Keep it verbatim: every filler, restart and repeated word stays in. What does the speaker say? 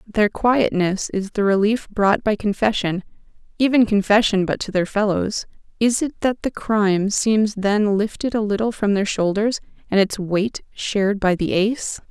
Their quietness is the relief brought by confession, even confession but to their fellows. Is it that the crime seems then lifted a little from their shoulders, and its weight shared by the ace?